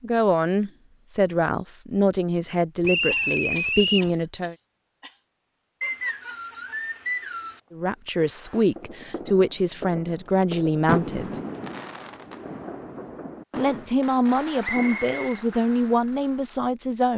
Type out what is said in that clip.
"Go on," said Ralph, nodding his head deliberately and speaking in a tone the rapturous squeak to which his friend had gradually mounted. "Lent him our money upon bills with only one name besides his own.